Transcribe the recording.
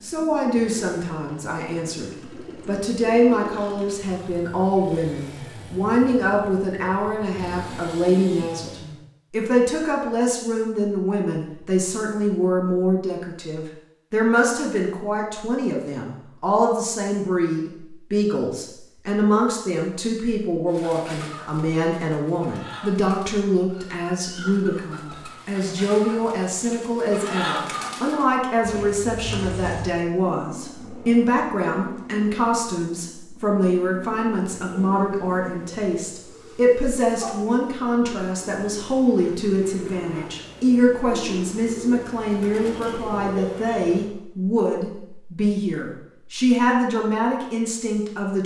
So I do sometimes, I answered. But today my callers have been all women, winding up with an hour and a half of Lady Naselton. If they took up less room than the women, they certainly were more decorative. There must have been quite 20 of them, all of the same breed, beagles, and amongst them 2 people were walking, a man and a woman. The doctor looked as rubicund, as jovial, as cynical as ever, unlike as a reception of that day was. In background and costumes, from the refinements of modern art and taste, it possessed one contrast that was wholly to its advantage. Eager questions, Mrs. McLean merely replied that they would be here. She had the dramatic instinct of the